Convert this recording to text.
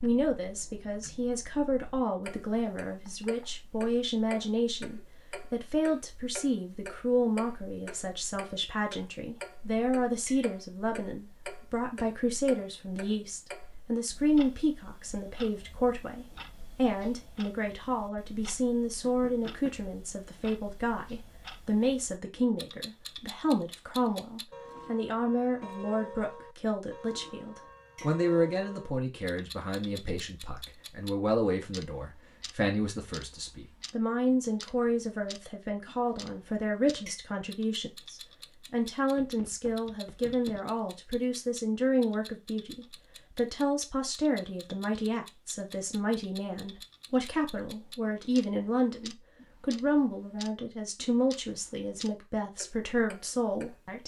We know this because he has covered all with the glamour of his rich, boyish imagination that failed to perceive the cruel mockery of such selfish pageantry. There are the cedars of Lebanon, brought by crusaders from the east, and the screaming peacocks in the paved courtway, and in the great hall are to be seen the sword and accoutrements of the fabled Guy, the mace of the Kingmaker, the helmet of Cromwell, and the armour of Lord Brooke, killed at Lichfield. When they were again in the pony carriage behind the impatient Puck, and were well away from the door, Fanny was the first to speak. The mines and quarries of earth have been called on for their richest contributions, and talent and skill have given their all to produce this enduring work of beauty that tells posterity of the mighty acts of this mighty man. What capital, were it even in London, could rumble around it as tumultuously as Macbeth's perturbed soul?